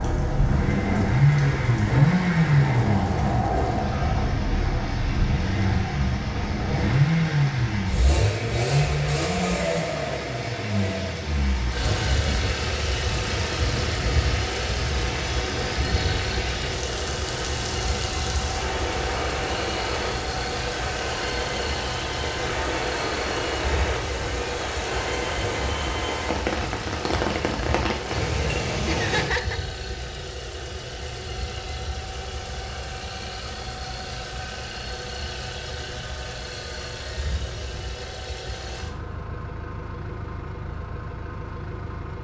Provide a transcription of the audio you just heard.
(no speech)